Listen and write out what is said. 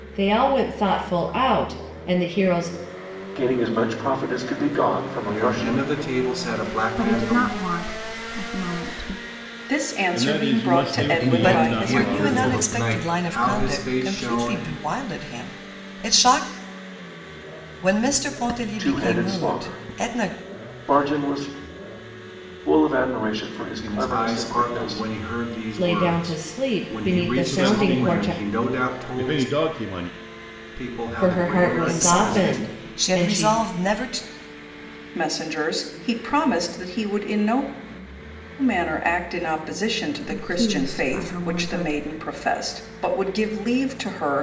They all went thoughtful out, and the heroes, gaining as much profit as could be got from a portion of the table, sat a black man. But he did not want at the moment. This answer being brought to Edward by his new and unexpected line of conduct completely bewildered him. It shocked. When Mr. Pontellier became moved, Edna Barton was full of admiration for his cleverness when he heard these lay words. Down to sleep beneath the sounding quartet. He no doubt told people how for her heart was softened. She had resolved never to messengers. He promised that he would in no manner act in opposition to the Christian faith which the maiden professed, but would give leave to her